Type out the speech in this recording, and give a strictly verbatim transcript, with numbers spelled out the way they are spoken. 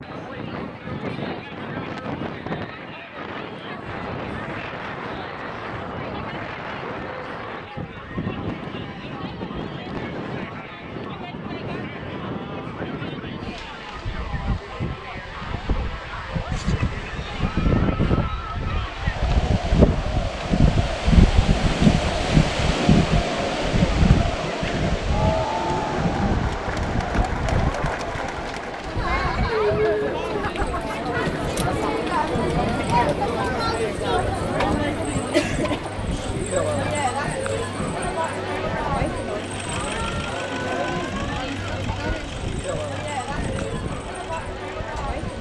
(no speech)